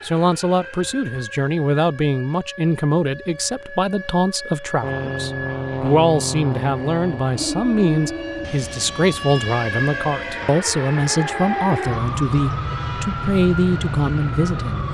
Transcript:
Sir Launcelot pursued his journey without being much incommoded except by the taunts of travelers, who all seemed to have learned by some means his disgraceful drive in the cart. Also a message from Arthur to pray thee to come and visit him.